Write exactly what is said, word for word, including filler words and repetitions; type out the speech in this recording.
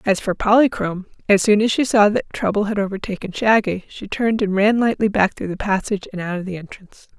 As for Polychrome, as soon as she saw that trouble had overtaken Shaggy, she turned and ran lightly back through the passage and out of the entrance.